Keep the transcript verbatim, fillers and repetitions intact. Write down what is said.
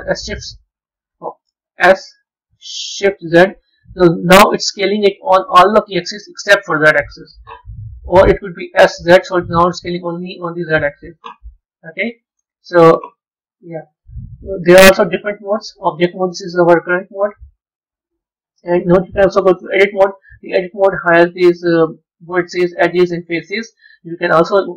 S shift S shift Z. So now it's scaling it on all of the axes except for Z axis, or it would be S Z. So now it's scaling only on the Z axis. Okay, so yeah, there are also different modes. Object mode, this is our current mode, and now you can also go to edit mode. The edit mode has these uh, where it says edges and faces. You can also